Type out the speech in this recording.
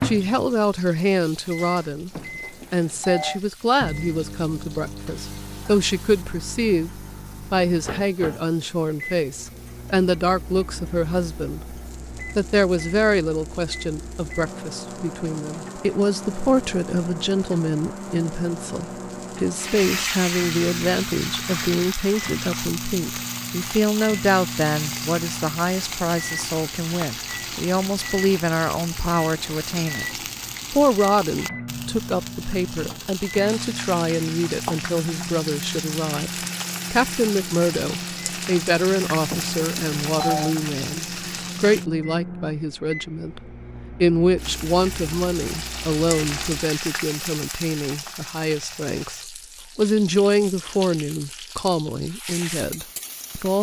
She held out her hand to Rawdon and said she was glad he was come to breakfast, though she could perceive by his haggard, unshorn face and the dark looks of her husband that there was very little question of breakfast between them. It was the portrait of a gentleman in pencil, his face having the advantage of being painted up in pink. We feel no doubt, then, what is the highest prize the soul can win. We almost believe in our own power to attain it. Poor Rawdon took up the paper and began to try and read it until his brother should arrive. Captain McMurdo, a veteran officer and Waterloo man, greatly liked by his regiment, in which want of money alone prevented him from attaining the highest ranks, was enjoying the forenoon calmly in bed.